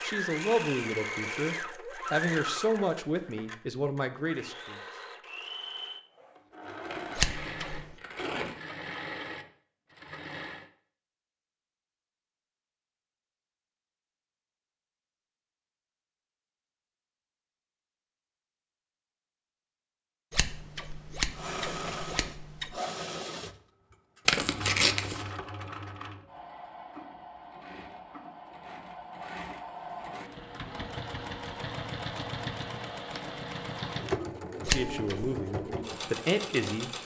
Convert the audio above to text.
She's a lovely little creature. Having her so much with me is one of my greatest treats. See if she were moving. But Aunt Izzy